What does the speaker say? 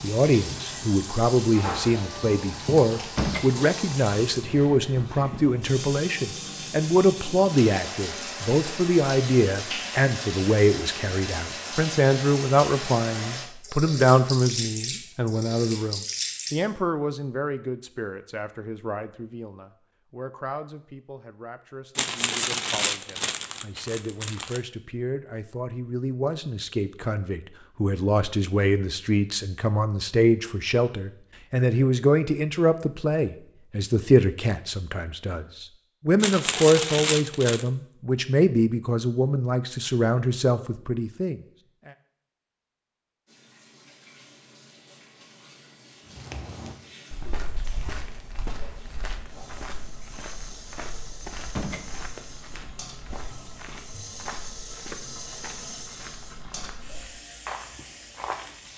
The audience, who would probably have seen the play before, would recognize that here was an impromptu interpolation and would applaud the actor, both for the idea and for the way it was carried out. Prince Andrew, without replying, put him down from his knee and went out of the room. The emperor was in very good spirits after his ride through Vilna, where crowds of people had rapturously greeted and followed him. I said that when he first appeared, I thought he really was an escaped convict who had lost his way in the streets and come on the stage for shelter, and that he was going to interrupt the play, as the theater cat sometimes does. Women, of course, always wear them, which may be because a woman likes to surround herself with pretty things.